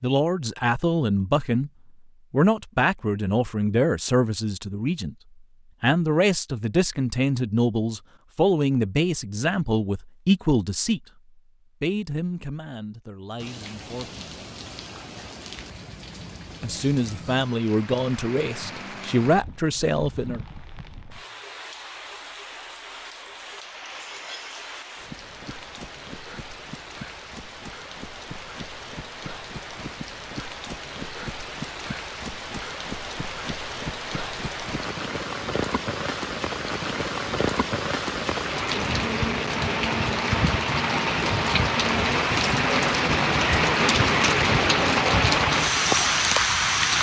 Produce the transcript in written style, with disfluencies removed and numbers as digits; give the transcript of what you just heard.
The Lords Athol and Buchan were not backward in offering their services to the regent, and the rest of the discontented nobles, following the base example with equal deceit, bade him command their lives and fortune. As soon as the family were gone to rest, she wrapped herself in her